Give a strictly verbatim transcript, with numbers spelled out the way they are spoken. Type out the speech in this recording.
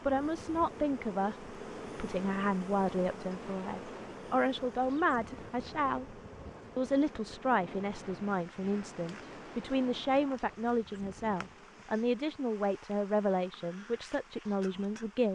but I must not think of her, putting her hand wildly up to her forehead, or I shall go mad, I shall. There was a little strife in Esther's mind for an instant, between the shame of acknowledging herself, and the additional weight to her revelation which such acknowledgment would give.